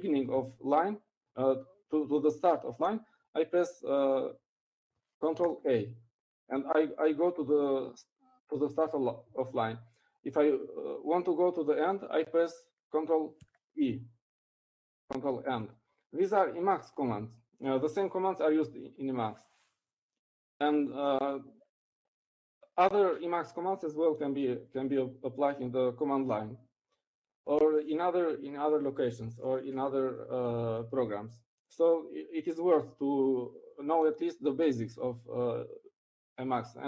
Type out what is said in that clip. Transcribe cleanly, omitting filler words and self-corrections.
beginning of line to the start of line, I press Control A, and I go to the start of line. If I want to go to the end, I press Control E, Control End. These are Emacs commands. The same commands are used in Emacs, and other Emacs commands as well can be applied in the command line, or in other locations, or in other programs. So it is worth to know at least the basics of Emacs.